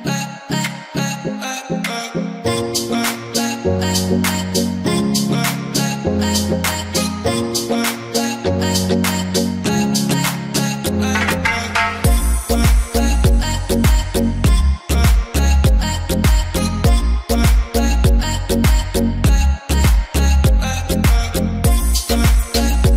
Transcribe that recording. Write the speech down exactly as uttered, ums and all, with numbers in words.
(no speech)